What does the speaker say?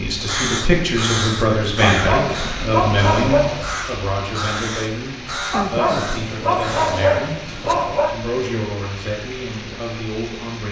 to see the pictures of her brothers Van Dyke, of Memory, of Roger Vanderleden, of Peter, of Mary, Ambrosio Lorenzetti, and of the old Umbrian